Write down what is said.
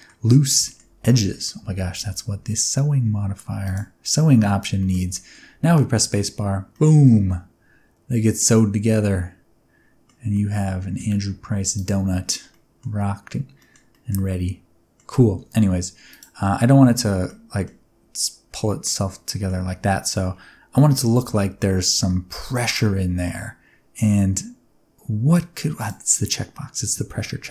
Loose edges. Oh my gosh, that's what this sewing option needs. Now we press spacebar, boom, they get sewed together, and you have an Andrew Price donut rocked and ready. Cool. Anyways, I don't want it to like pull itself together like that, so I want it to look like there's some pressure in there. And what could, it's the checkbox, it's the pressure check.